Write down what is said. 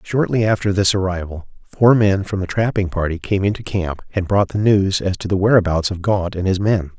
Shortly after this arrival, 4 men from the trapping party came into camp and brought the news as to the whereabouts of Gaunt and his men.